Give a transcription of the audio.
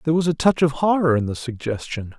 There was a touch of horror in the suggestion.